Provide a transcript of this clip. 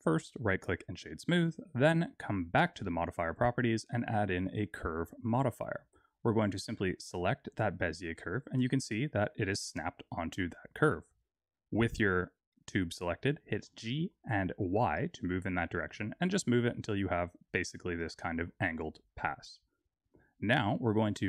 First, right-click and shade smooth, then come back to the modifier properties and add in a curve modifier. We're going to simply select that Bezier curve, and you can see that it is snapped onto that curve. With your tube selected, hit G and Y to move in that direction, and just move it until you have basically this kind of angled pass. Now we're going to